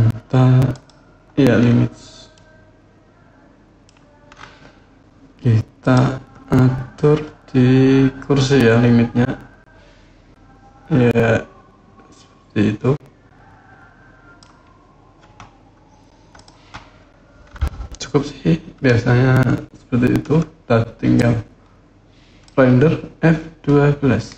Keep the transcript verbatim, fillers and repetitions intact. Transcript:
ternyata ya limits kita atur di kursi ya limitnya ya seperti itu. Cukup sih biasanya seperti itu. Kita tinggal render F dua belas.